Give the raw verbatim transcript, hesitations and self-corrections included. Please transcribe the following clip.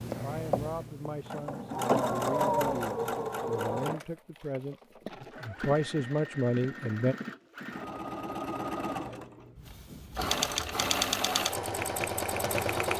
I am robbed of my sons. So the man took the present, and twice as much money, and bet.